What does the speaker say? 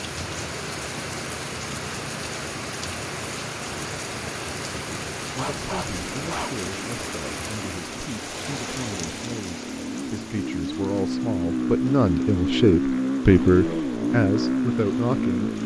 His features were all small, but none ill-shaped. Paper, as, without knocking,